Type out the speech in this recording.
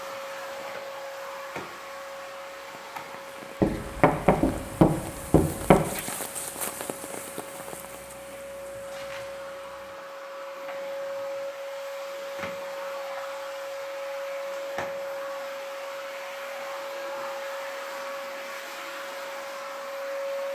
(no speech)